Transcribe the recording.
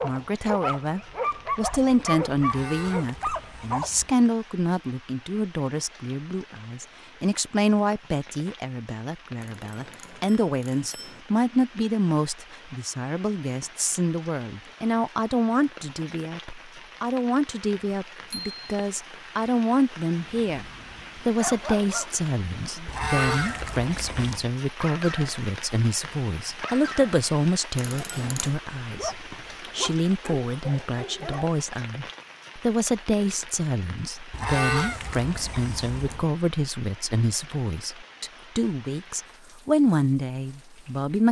Margaret, however, was still intent on divvying up any scandal could not look into her daughter's clear blue eyes and explain why Patty, Arabella, Clarabella, and the Whalens might not be the most desirable guests in the world. And now I don't want to divvy up. I don't want to divvy up because I don't want them here. There was a dazed silence. Then Frank Spencer recovered his wits and his voice. A look that was almost terror came to her eyes. She leaned forward and clutched the boy's arm. There was a dazed silence. Then Frank Spencer recovered his wits and his voice. 2 weeks, when one day Bobby